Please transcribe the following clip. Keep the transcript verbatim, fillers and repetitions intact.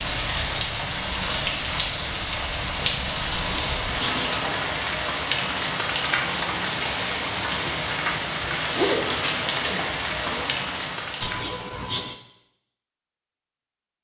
(no speech)